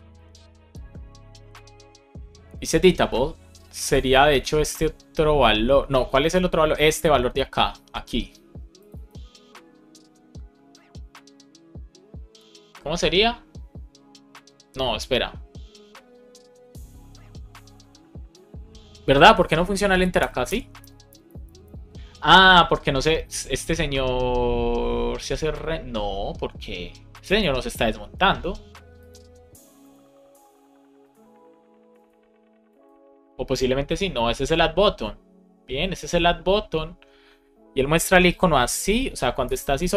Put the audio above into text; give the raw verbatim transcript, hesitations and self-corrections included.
Dice editable. Sería de hecho este otro valor. No, ¿cuál es el otro valor? Este valor de acá, aquí. ¿Cómo sería? No, espera. ¿Verdad? ¿Por qué no funciona el enter acá, sí? Ah, porque no sé, este señor se hace re... No, porque este señor nos está desmontando. O posiblemente sí, no, ese es el add button. Bien, ese es el add button. Y él muestra el icono así, o sea, cuando está así